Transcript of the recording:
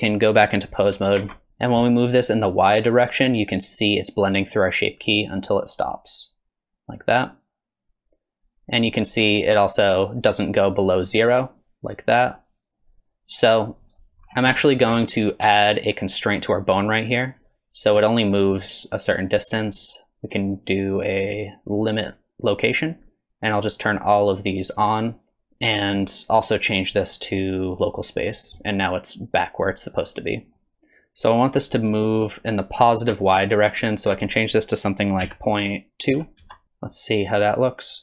can go back into pose mode. And when we move this in the Y direction, you can see it's blending through our shape key until it stops, like that. And you can see it also doesn't go below 0, like that. So I'm actually going to add a constraint to our bone right here. So it only moves a certain distance. We can do a limit location, and I'll just turn all of these on and also change this to local space. And now it's back where it's supposed to be. So I want this to move in the positive Y direction, so I can change this to something like 0.2. Let's see how that looks.